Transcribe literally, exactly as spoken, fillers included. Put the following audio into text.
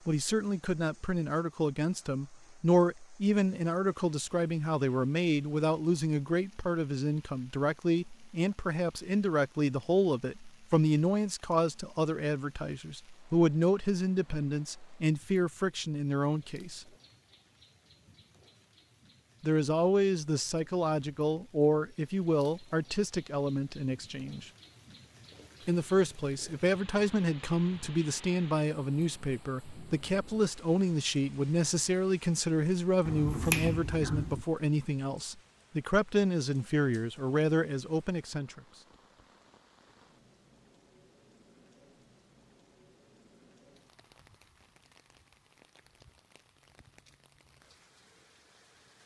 but he certainly could not print an article against him, nor even an article describing how they were made, without losing a great part of his income, directly and perhaps indirectly the whole of it, from the annoyance caused to other advertisers, who would note his independence and fear friction in their own case. There is always the psychological, or, if you will, artistic element in exchange. In the first place, if advertisement had come to be the standby of a newspaper, the capitalist owning the sheet would necessarily consider his revenue from advertisement before anything else. They crept in as inferiors, or rather as open eccentrics.